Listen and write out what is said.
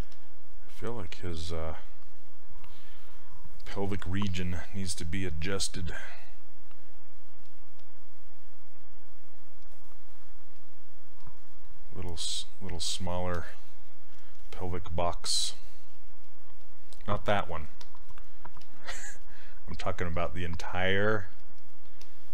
I feel like his pelvic region needs to be adjusted. Little smaller pelvic box. Not that one. I'm talking about the entire